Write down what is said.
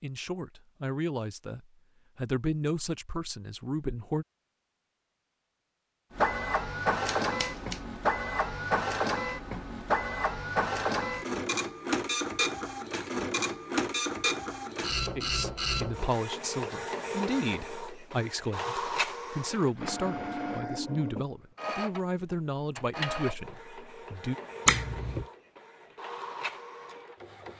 In short, I realized that, had there been no such person as Reuben Horton, in the polished silver. Indeed, I exclaimed, considerably startled by this new development. They arrive at their knowledge by intuition.